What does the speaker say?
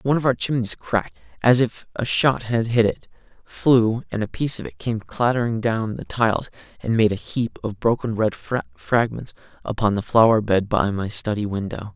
One of our chimneys cracked, as if a shot had hit it, flew, and a piece of it came clattering down the tiles and made a heap of broken red fragments upon the flower bed by my study window.